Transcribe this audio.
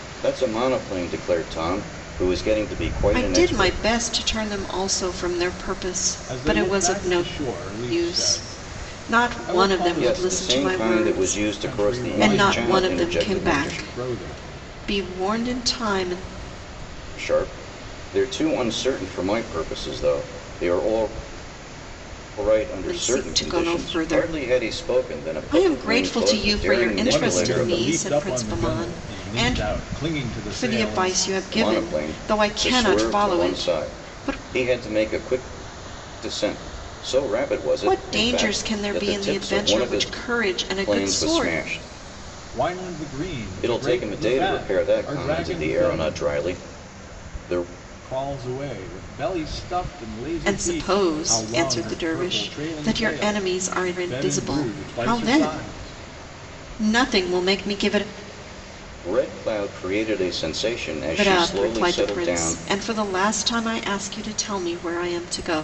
That's a monoplane, declared Tom, who was getting to be quite an expert. I did my best to turn them also from their purpose, but it was of no use. Not one of them would listen to my words, that was used to cross the and not one of them came back. Be warned in time. Sharp. They're too uncertain for my purposes, though. They are all right under certain conditions. Go no further. Hardly had he spoken than I am grateful to you for your interest in me, said Prince Bahman, and for the advice you have given, though I cannot follow it. But he had to make a quick descent. So rapid was it, what dangers can there be in the adventure which courage and a good sword? Why not the green? It'll take him a day to repair that, commented the aeronaut dryly. The crawls away with belly stuffed and lazy. And suppose, answered the dervish, that your enemies are invisible. How then? Nothing will make me give it. Red Cloud created a sensation as she slowly settled down. And for the last time I ask you to tell me where I am to go.